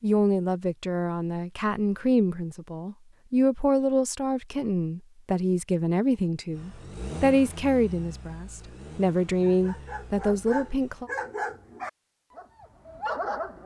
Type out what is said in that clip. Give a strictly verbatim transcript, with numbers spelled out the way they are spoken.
You only love Victor on the cat and cream principle. You a poor little starved kitten that he's given everything to, that he's carried in his breast, never dreaming that those little pink claws